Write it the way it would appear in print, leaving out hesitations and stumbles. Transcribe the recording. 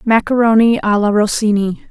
Macaroni alla Rossini.